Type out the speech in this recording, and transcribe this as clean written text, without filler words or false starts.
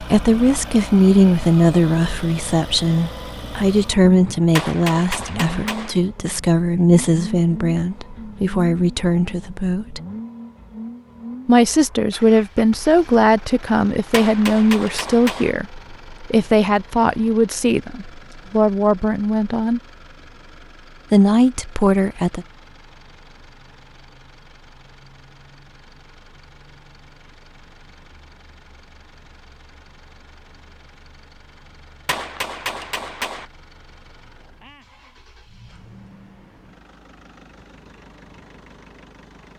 At the risk of meeting with another rough reception, I determined to make a last effort to discover Mrs. Van Brandt before I returned to the boat. My sisters would have been so glad to come if they had known you were still here, if they had thought you would see them, Lord Warburton went on. The night porter at the